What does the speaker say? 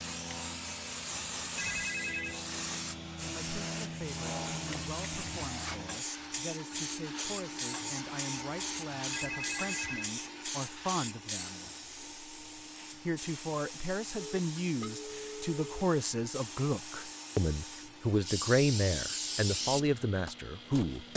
Artistic favorite, the well-performed chorus, that is to say choruses, and I am right glad that the Frenchmen are fond of them. Heretofore Paris had been used to the choruses of Gluck, who was the grey mare, and the folly of the master, who,